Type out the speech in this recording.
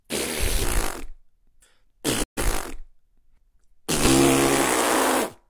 (no speech)